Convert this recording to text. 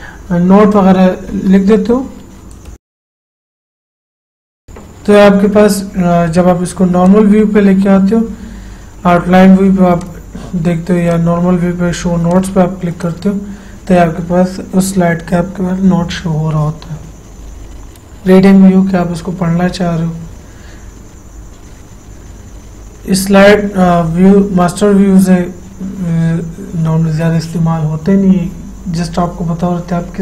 Note वगैरह लिख देते हो। तो आपके पास जब आप इसको नॉर्मल व्यू पे लेके आते हो, आउटलाइन व्यू पे आप देखते हो या नॉर्मल व्यू पे शो नोट्स पे आप क्लिक करते हो, तो आपके पास उस स्लाइड का आपके पास नोट शो हो रहा होता है। रीडिंग व्यू कि आप इसको पढ़ना चाह रहे हो। इस स्लाइड व्यू मास्टर व्यू से नॉर्मली ज़्यादा इस्तेमाल होते नहीं, जस्ट आपको बता रहे थे आप